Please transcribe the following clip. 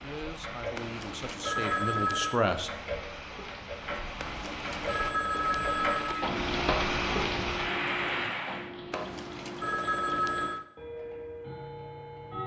Is, I believe, in such a state of mental distress.